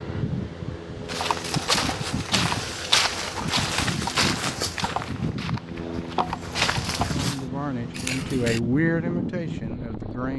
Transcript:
Varnish into a weird imitation of the grain.